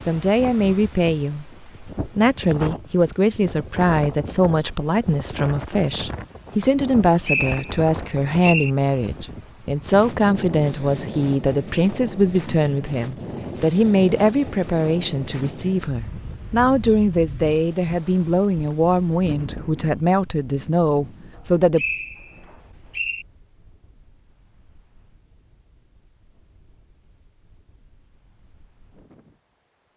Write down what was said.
Someday I may repay you." Naturally, he was greatly surprised at so much politeness from a fish. He sent an ambassador to ask her hand in marriage, and so confident was he that the princess would return with him, that he made every preparation to receive her. Now during this day there had been blowing a warm wind which had melted the snow, so that the